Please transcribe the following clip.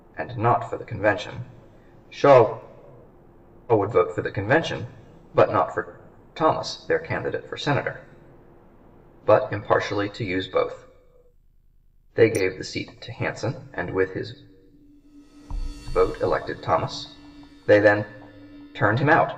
and not for the convention. Shaw would vote for the convention, but not for Thomas, their candidate for senator, but impartially to use both. They gave the seat to Hansen, and with his vote elected Thomas. They then turned him out